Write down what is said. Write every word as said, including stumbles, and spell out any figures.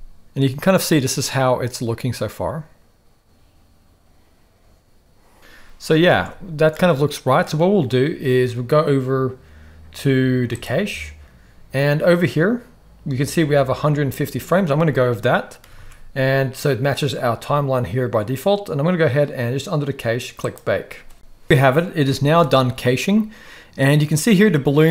And you can kind of see this is how it's looking so far. So yeah, that kind of looks right. So what we'll do is we'll go over to the cache, and over here, you can see we have one hundred fifty frames. I'm gonna go with that. And so it matches our timeline here by default. And I'm gonna go ahead and just under the cache, click bake. We have it, it is now done caching. And you can see here the balloon